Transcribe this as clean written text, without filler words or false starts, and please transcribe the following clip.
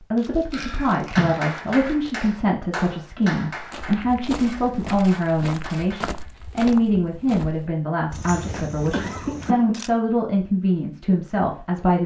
Elizabeth was surprised, however, at looking she consent to such a scheme, and had she consulted only her own inclination, any meeting with him would have been the last object of her wishes, done with so little inconvenience to himself as by the